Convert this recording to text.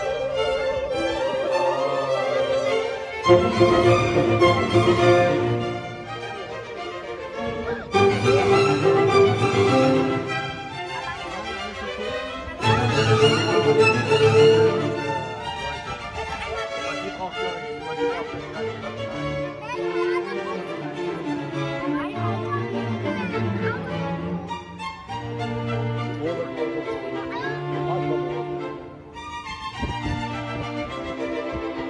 (no speech)